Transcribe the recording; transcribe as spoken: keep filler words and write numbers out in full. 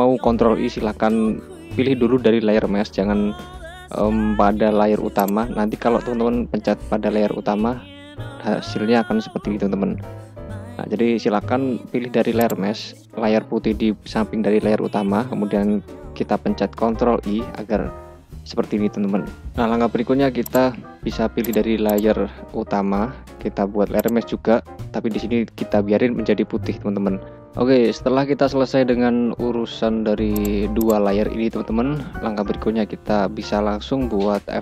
mau kontrol I silahkan pilih dulu dari layer mesh, jangan um, pada layar utama. Nanti kalau teman-teman pencet pada layar utama hasilnya akan seperti itu teman. Nah, jadi silakan pilih dari layar mesh, layar putih di samping dari layar utama, kemudian kita pencet kontrol I agar seperti ini teman-teman. Nah, langkah berikutnya kita bisa pilih dari layar utama, kita buat layar mesh juga, tapi di sini kita biarin menjadi putih teman-teman. Oke, setelah kita selesai dengan urusan dari dua layar ini teman-teman, langkah berikutnya kita bisa langsung buat